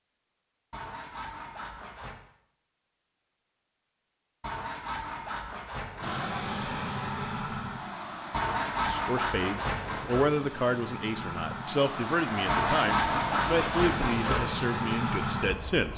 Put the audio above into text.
or spades, or whether the card was an ace or not, self-diverting me at the time, but I fully believe it has served me in good stead since.